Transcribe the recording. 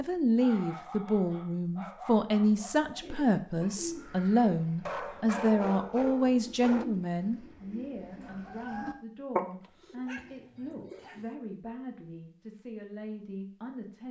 Never leave the ball room for any such purpose alone, as there are always gentlemen near and round the door, and it looks very badly to see a lady unattended